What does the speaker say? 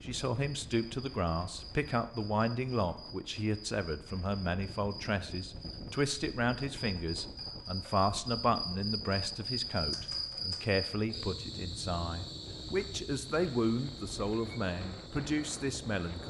She saw him stoop to the grass, pick up the winding lock which he had severed from her manifold tresses, twist it round his fingers, unfasten a button in the breast of his coat, and carefully put it inside, which, as they wound the soul of man, produced this melancholy.